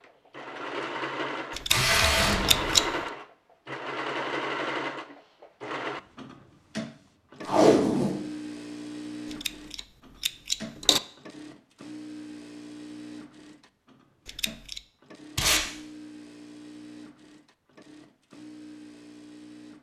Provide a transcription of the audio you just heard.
(no speech)